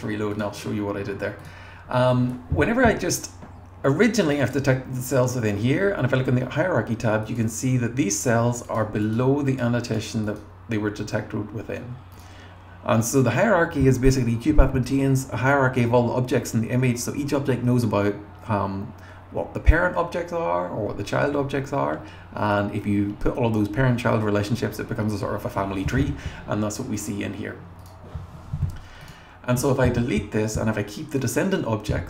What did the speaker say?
reload and I'll show you what I did there. Whenever I just originally I've detected the cells within here, and if I look in the hierarchy tab, you can see that these cells are below the annotation that they were detected within. And so the hierarchy is basically QuPath maintains a hierarchy of all the objects in the image, so each object knows about what the parent objects are or what the child objects are, and if you put all of those parent-child relationships, it becomes a sort of a family tree, and that's what we see in here. And so if I delete this and if I keep the descendant object,